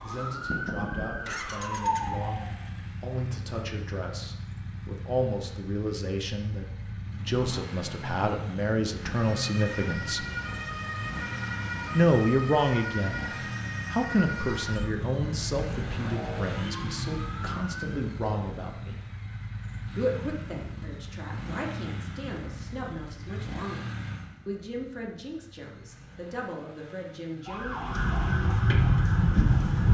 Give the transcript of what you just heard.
His entity dropped out of the plane and belonged only to touch her dress, with almost the realization that Joseph must have had of Mary's eternal significance. "No, you're wrong again. How can a person of your own self-repeated brains be so constantly wrong about me?" "Do it quick then, Urge-Trap, for I can't stand this snub noses much longer. With Jim Fred Jinx Jones, the double of the Fred Jim Jones..."